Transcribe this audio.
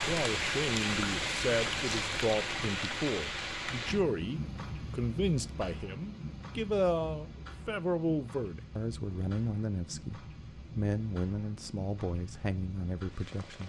While Shendy said it is brought into court, the jury, convinced by him, give a favorable verdict. Cars were running on the Nevsky. Men, women, and small boys hanging on every projection.